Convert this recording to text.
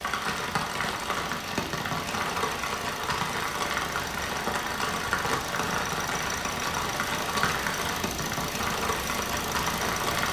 (no speech)